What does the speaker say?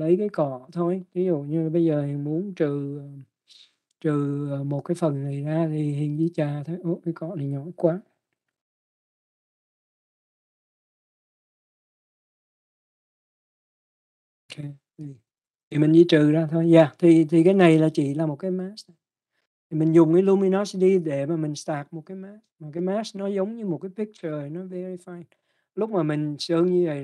lấy cái cò thôi. Ví dụ như bây giờ Hiền muốn trừ, một cái phần này ra thì Hiền chỉ chà thấy, cái cọ này nhỏ quá. OK, thì mình chỉ trừ ra thôi. Thì cái này là chỉ là một cái mask. Thì mình dùng cái luminosity để mà mình start một cái mask, mà cái mask nó giống như một cái picture, nó very fine. Lúc mà mình sơn như vậy